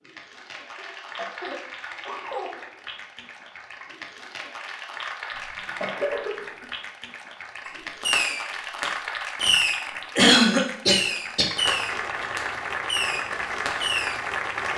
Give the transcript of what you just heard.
(no speech)